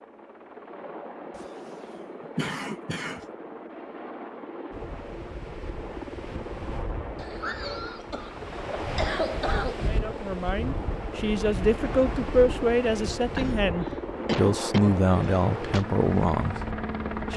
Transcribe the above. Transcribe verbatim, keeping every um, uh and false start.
Made up her mind. She's as difficult to persuade as a setting hen. She'll smooth out all temporal wrongs.